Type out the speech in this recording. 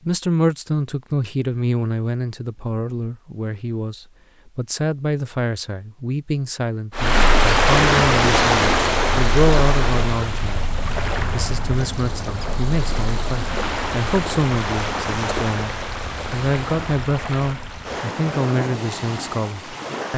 Mr. Murdstone took no heed of me when I went into the parlour where he was, but sat by the fireside, weeping silently, and pondering the reason which would grow out of our knowledge more. This is to Miss Murdstone. He makes no reply. "I hope so, my dear," said Mr. Omer. "As I have got my breath now, I think I'll measure this young scholar."